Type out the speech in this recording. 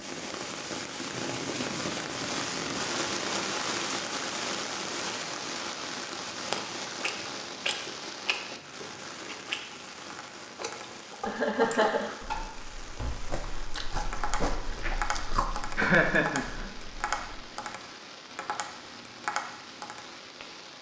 (no speech)